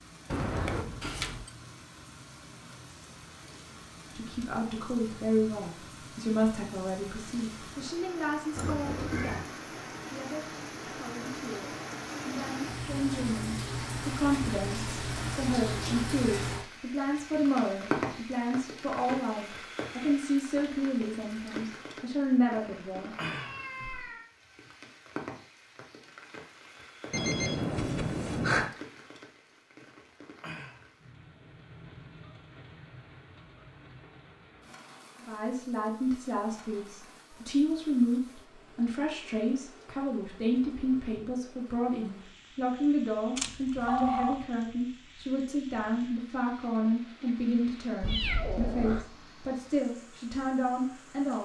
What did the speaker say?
You keep out the cold very well. Is your mouth tack already proceed? Wir stehen im Glas ins Feuer. Ja. And then for enjoyment, for confidence, for hope and fear. He plans for tomorrow. He plans for all life. I can see so clearly sometimes. I shall never get well. Eyes lightened his last words. The tea was removed, and fresh trays, covered with dainty pink papers, were brought in. Locking the door and drawing the heavy curtain, she would sit down in the far corner and begin to turn her face. But still she turned on and on.